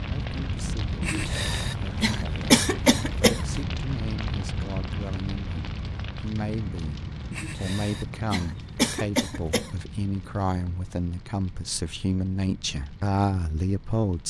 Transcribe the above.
I've come to seek him. Seek to name his God dwelling in him. He may be, or may become, capable of any crime within the compass of human nature. Ah, Leopold